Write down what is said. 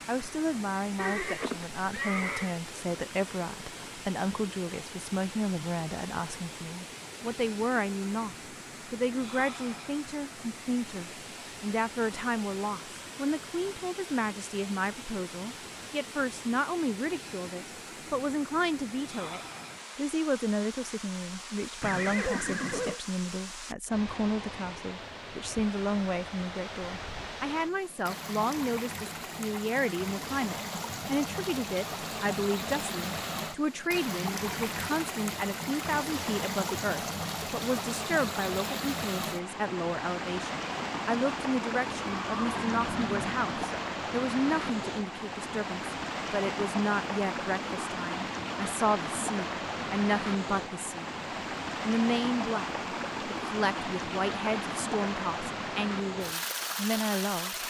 I was still admiring my reflection when Aunt Helen returned to say that Everard and Uncle Julius were smoking on the veranda and asking for me. What they were I knew not, but they grew gradually fainter and fainter, and after a time were lost. When the Queen told His Majesty of my proposal, he at first not only ridiculed it, but was inclined to veto it. Lizzie was in a little sitting room, reached by a long passage with steps in the middle, at some corner of the castle, which seemed a long way from the great door. I had myself long noticed this peculiarity in the climate, and attributed it, I believe justly, to a trade wind which was constant at a few thousand feet above the earth, but was disturbed by local influences at lower elevation. I looked in the direction of Mr. Knoxengore's house. There was nothing to indicate disturbance, but it was not yet breakfast time. I saw the sea, and nothing but the sea. In the main black, it flecked with white heads of storm-tossed, angry waves. And then I laughed.